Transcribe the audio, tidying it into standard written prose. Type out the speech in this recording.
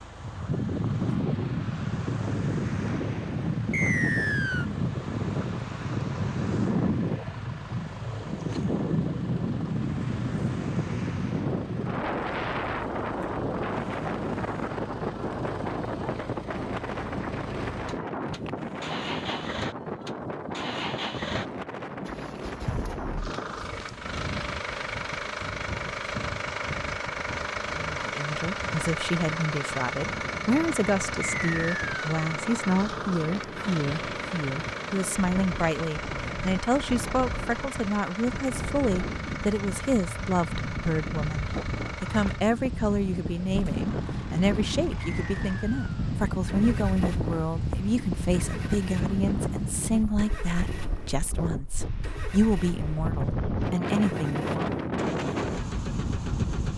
As if she had been defrauded. Where is Augustus, dear? Alas, he's not here. He was smiling brightly, and until she spoke, Freckles had not realized fully that it was his loved bird woman. They come every color you could be naming, and every shape you could be thinking of. Freckles, when you go into the world, if you can face a big audience and sing like that just once, you will be immortal, and anything you want.